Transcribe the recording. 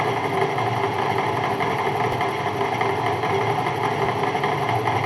(no speech)